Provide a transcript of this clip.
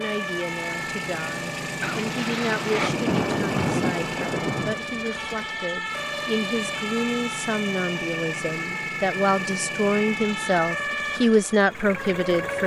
idea now to die, and he did not wish to turn aside from it, but he reflected in his gloomy somnambulism that while destroying himself, he was not prohibited from